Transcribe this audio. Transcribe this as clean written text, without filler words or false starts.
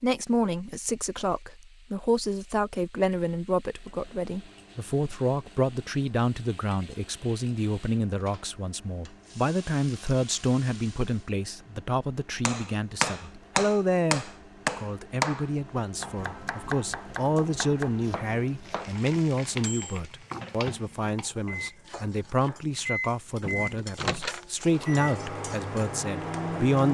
Next morning, at 6 o'clock, the horses of Thalcave, Glenarvan and Robert were got ready. The fourth rock brought the tree down to the ground, exposing the opening in the rocks once more. By the time the third stone had been put in place, the top of the tree began to settle. "Hello there!" called everybody at once, for, of course, all the children knew Harry and many also knew Bert. Boys were fine swimmers, and they promptly struck off for the water that was straightened out, as Bert said, beyond